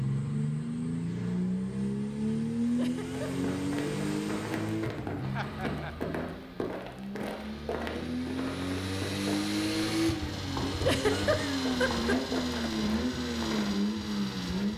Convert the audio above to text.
(no speech)